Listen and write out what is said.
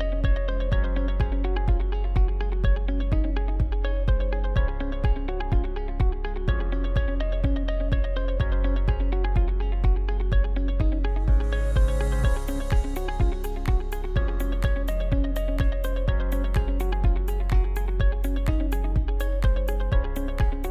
(no speech)